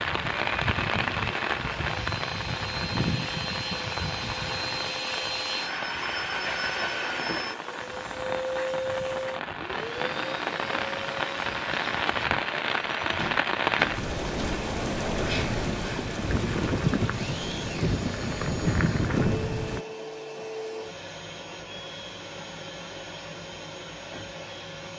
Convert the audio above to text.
(no speech)